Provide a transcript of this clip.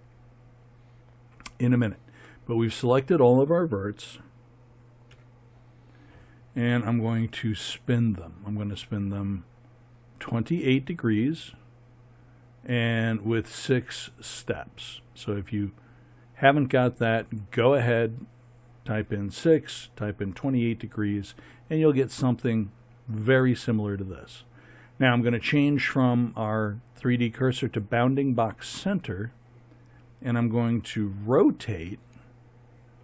in a minute. But we've selected all of our verts, and I'm going to spin them. I'm going to spin them 28 degrees and with 6 steps. So if you haven't got that, go ahead, type in 6, type in 28 degrees, and you'll get something very similar to this. Now I'm going to change from our 3D cursor to bounding box center, and I'm going to rotate